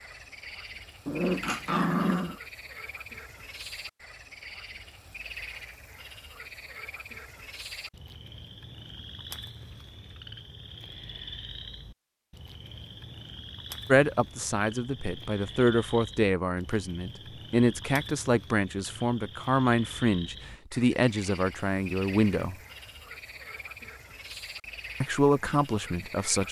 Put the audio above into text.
Spread up the sides of the pit by the 3rd or 4th day of our imprisonment, and its cactus-like branches formed a carmine fringe to the edges of our triangular window. Actual accomplishment of such